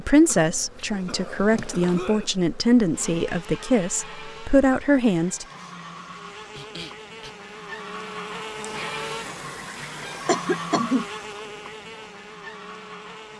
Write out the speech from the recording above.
Princess, trying to correct the unfortunate tendency of the kiss, put out her hands.